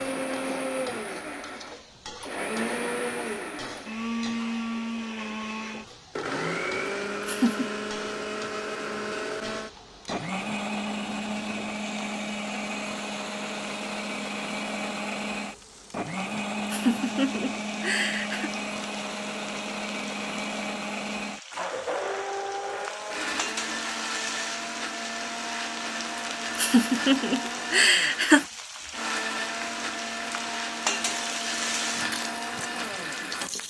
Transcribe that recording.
(no speech)